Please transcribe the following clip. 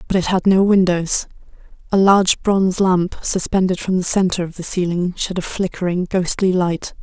but it had no windows. A large bronze lamp suspended from the centre of the ceiling shed a flickering, ghostly light